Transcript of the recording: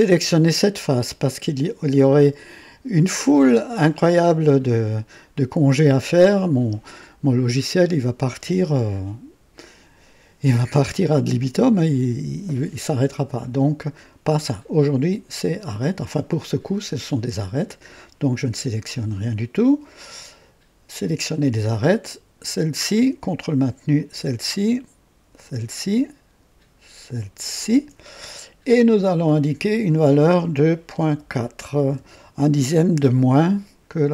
sélectionné cette phase parce qu'il y aurait une foule incroyable de congés à faire. Mon logiciel, il va partir ad libitum, il s'arrêtera pas. Donc, pas ça. Aujourd'hui, c'est arrête. Enfin, pour ce coup, ce sont des arêtes. Donc, je ne sélectionne rien du tout. Sélectionner des arêtes. Celle-ci, contrôle maintenu, celle-ci, celle-ci, celle-ci. Et nous allons indiquer une valeur de 0.4, un dixième de moins